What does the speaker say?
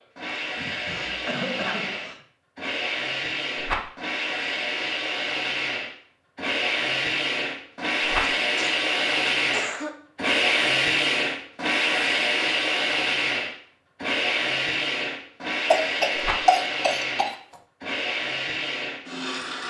(no speech)